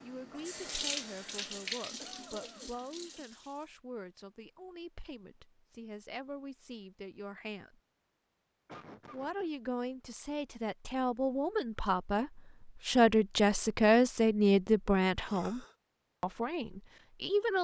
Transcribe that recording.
You agree to pay her for her work, but blows and harsh words are the only payment she has ever received at your hand. "What are you going to say to that terrible woman, Papa?" shuddered Jessica as they neared the Brandt home. "Refrain. Even a